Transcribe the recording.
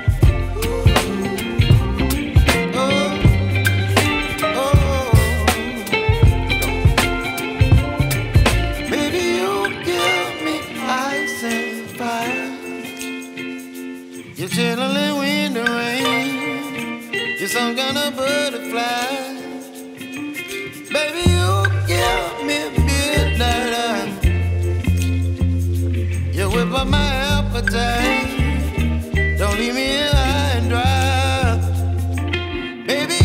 You're chilling when the rain. You're some kind of butterfly. Baby, you give me midnight. You whip up my appetite. Don't leave me